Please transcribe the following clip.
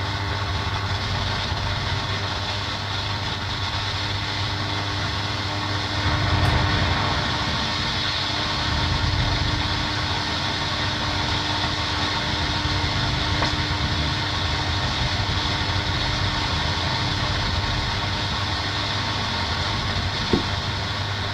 (no speech)